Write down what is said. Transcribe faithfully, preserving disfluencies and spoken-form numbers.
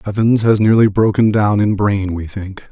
Evans has nearly broken down in brain, we think.